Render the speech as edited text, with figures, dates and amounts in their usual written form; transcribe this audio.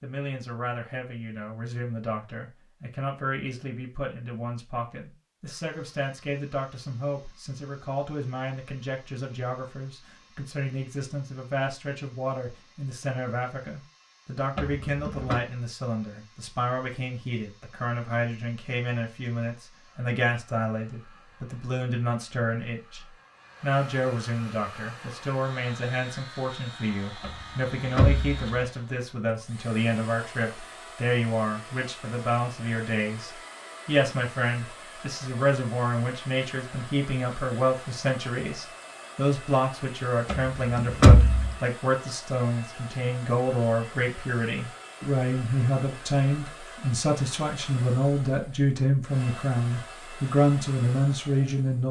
The millions are rather heavy, you know, resumed the doctor, and cannot very easily be put into one's pocket. This circumstance gave the doctor some hope, since it recalled to his mind the conjectures of geographers concerning the existence of a vast stretch of water in the center of Africa. The doctor rekindled the light in the cylinder. The spiral became heated, the current of hydrogen came in a few minutes, and the gas dilated, but the balloon did not stir an inch. Now, Joe, resumed the doctor, there still remains a handsome fortune for you, and if we can only keep the rest of this with us until the end of our trip, there you are, rich for the balance of your days. Yes, my friend, this is a reservoir in which nature has been heaping up her wealth for centuries. Those blocks which you are trampling underfoot, like worthless stones, contain gold ore of great purity. Rain he had obtained, in satisfaction of an old debt due to him from the crown, he granted an immense region in